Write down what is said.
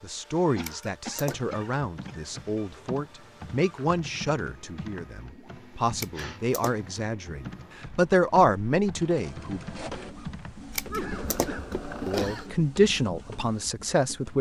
The stories that center around this old fort make one shudder to hear them. Possibly they are exaggerated, but there are many today who are conditional upon the success with which